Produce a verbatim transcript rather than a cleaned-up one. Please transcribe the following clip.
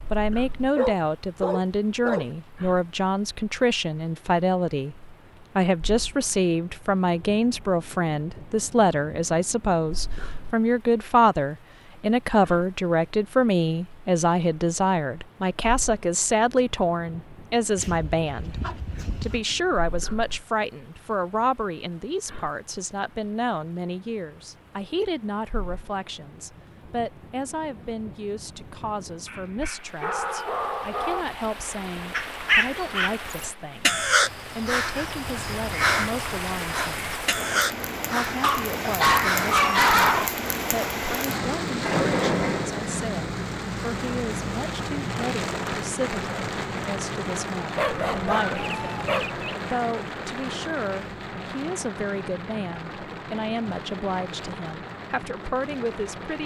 But I make no doubt of the London journey, nor of John's contrition and fidelity. I have just received from my Gainsborough friend this letter, as I suppose, from your good father, in a cover directed for me, as I had desired. My cassock is sadly torn, as is my band. To be sure, I was much frightened, for a robbery in these parts has not been known many years. I heeded not her reflections, but as I have been used to causes for mistrusts, I cannot help saying that I don't like this thing, and their taking his letters most alarms me. How happy it was when this happened, but I don't encourage him, as I said, for he is much too ready and precipitate as to this matter, in my way of thinking. Though, to be sure, he is a very good man, and I am much obliged to him. After parting with his pretty